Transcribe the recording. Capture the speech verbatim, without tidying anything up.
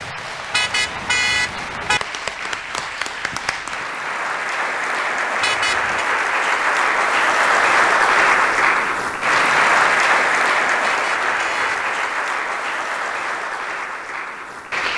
(no speech)